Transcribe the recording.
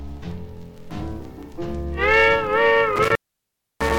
(no speech)